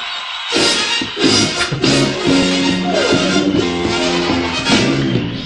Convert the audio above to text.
(no speech)